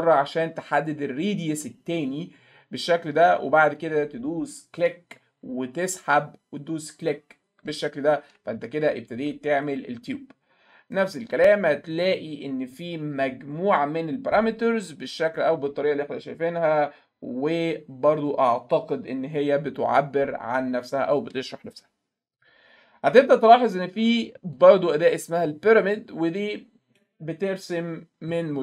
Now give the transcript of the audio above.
عشان تحدد الراديوس التاني بالشكل ده، وبعد كده تدوس كليك وتسحب وتدوس كليك بالشكل ده، فانت كده ابتديت تعمل التيوب. نفس الكلام هتلاقي ان في مجموعة من البارامترز بالشكل او بالطريقة اللي احنا شايفينها، وبرضو اعتقد ان هي بتعبر عن نفسها او بتشرح نفسها. هتبدأ تلاحظ ان في برضو اداة اسمها البيراميد، ودي بترسم من